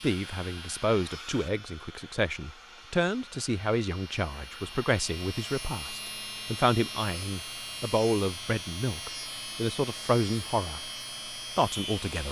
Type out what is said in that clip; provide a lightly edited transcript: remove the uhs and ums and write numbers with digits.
Beeve, having disposed of 2 eggs in quick succession, turned to see how his young charge was progressing with his repast, and found him eyeing a bowl of bread and milk with a sort of frozen horror. Not an altogether